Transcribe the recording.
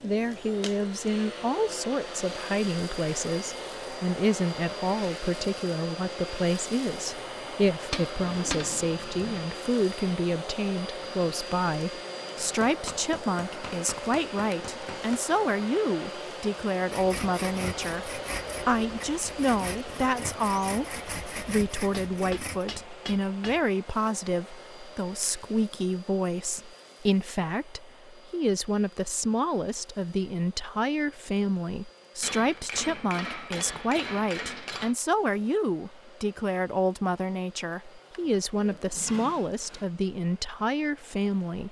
There he lives in all sorts of hiding places, and isn't at all particular what the place is, if it promises safety and food can be obtained close by. Striped Chipmunk is quite right, and so are you, declared Old Mother Nature. I just know, that's all, retorted Whitefoot in a very positive, though squeaky voice. In fact, he is one of the smallest of the entire family. Striped Chipmunk is quite right, and so are you, declared Old Mother Nature. He is one of the smallest of the entire family.